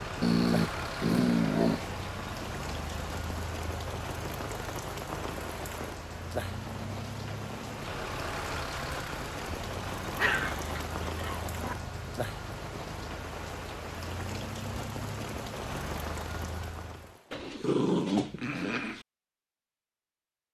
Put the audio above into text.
(no speech)